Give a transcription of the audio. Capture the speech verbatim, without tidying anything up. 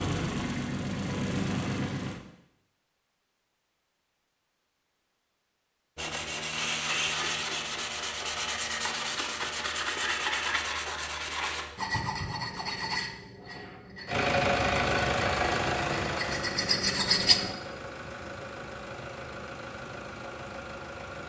(no speech)